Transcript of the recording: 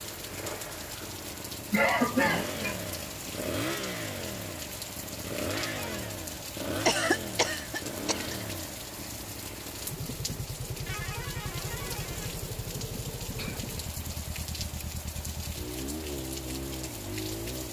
(no speech)